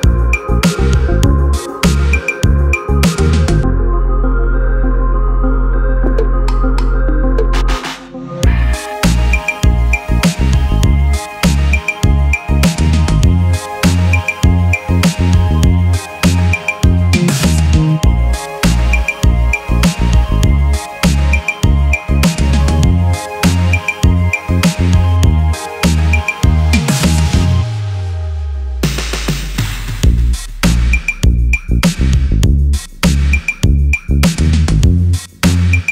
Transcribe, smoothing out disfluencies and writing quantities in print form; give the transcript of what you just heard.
(no speech)